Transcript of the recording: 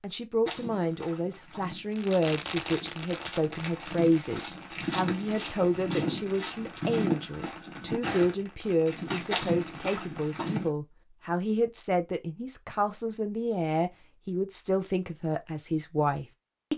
and she brought to mind all those flattering words with which he had spoken her praises, how he had told her that she was an angel, too good and pure to be supposed capable of evil, how he had said that in his castles in the air he would still think of her as his wife.